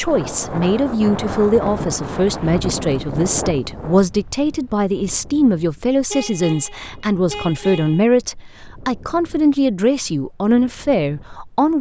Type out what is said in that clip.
choice made of you to fill the office of First Magistrate of this state was dictated by the esteem of your fellow citizens and was conferred on merit, I confidently address you on an affair on